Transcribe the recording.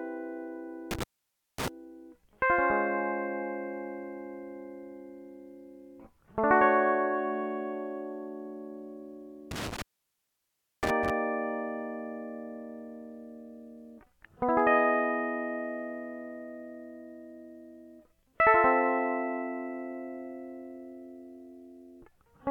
(no speech)